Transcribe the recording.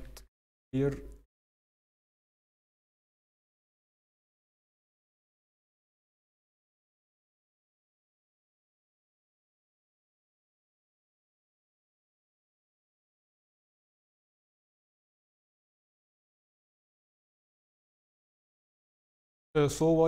here so